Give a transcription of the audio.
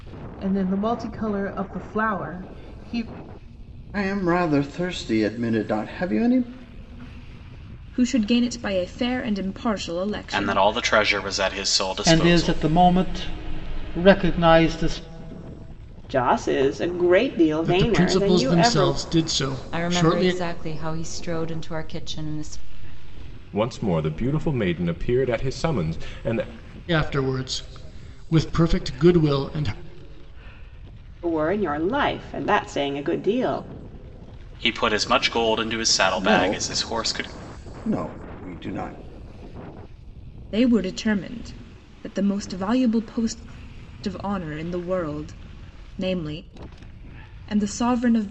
And then the multicolor of the flower. I am rather thirsty, admitted Dot. Have you any? Who should gain it by a fair and impartial election. And that all the treasure was at his sole disposal. And is at the moment recognized as... Joss is a great deal vainer than you ever... The principals themselves did so. I remember exactly how he strode into our kitchen in this... Once more the beautiful maiden appeared at his summons, and... Afterwards, with perfect goodwill and... were in your life, and that's saying a good deal. He put as much gold into his saddlebag as his horse could... No, we do not. They were determined that the most valuable post of honor in the world, namely, and the sovereign of